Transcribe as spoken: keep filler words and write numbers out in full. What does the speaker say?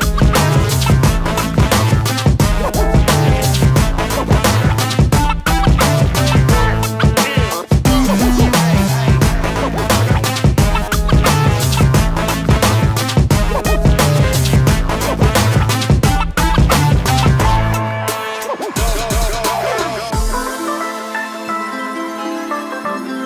(no speech)